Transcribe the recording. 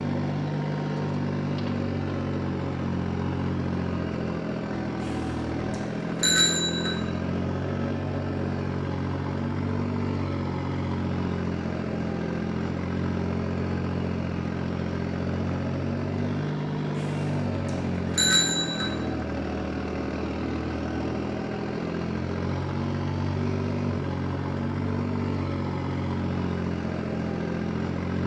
(no speech)